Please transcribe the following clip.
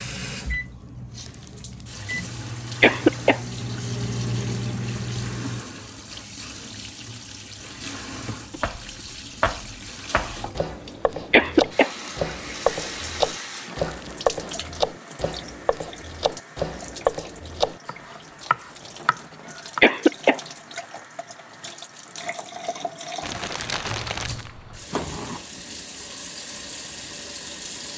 (no speech)